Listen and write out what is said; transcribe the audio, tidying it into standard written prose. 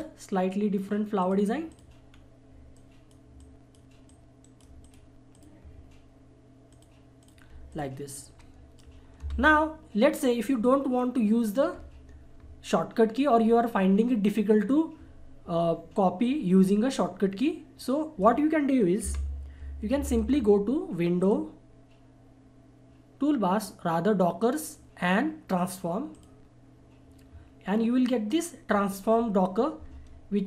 slightly different flower design. Like this. Now let's say if you don't want to use the shortcut key, or you are finding it difficult to copy using a shortcut key, so what you can do is you can simply go to Window, Toolbars, rather Dockers and Transform, and you will get this Transform Docker, which